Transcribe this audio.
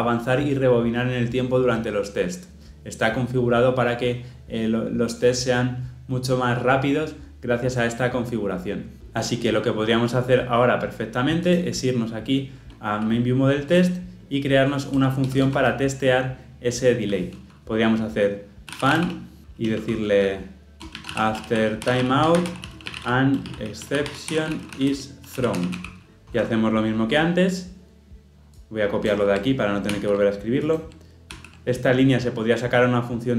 avanzar y rebobinar en el tiempo durante los tests. Está configurado para que los tests sean mucho más rápidos gracias a esta configuración. Así que lo que podríamos hacer ahora perfectamente es irnos aquí a Main View Model Test y crearnos una función para testear ese delay. Podríamos hacer fun y decirle after timeout an exception is thrown. Y hacemos lo mismo que antes. Voy a copiarlo de aquí para no tener que volver a escribirlo. Esta línea se podría sacar a una función